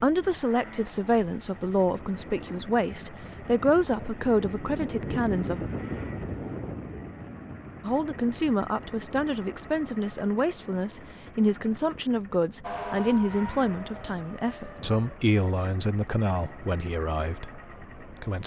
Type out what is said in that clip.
Under the selective surveillance of the law of conspicuous waste, there grows up a code of accredited canons of hold the consumer up to a standard of expensiveness and wastefulness in his consumption of goods and in his employment of time and effort. Some eel lines in the canal when he arrived.